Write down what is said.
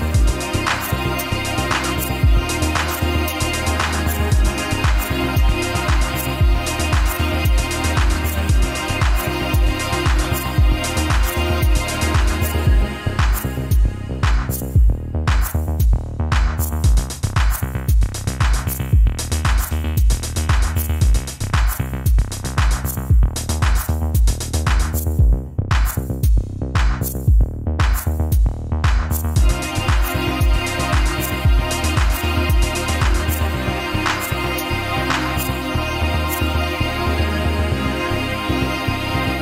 (no speech)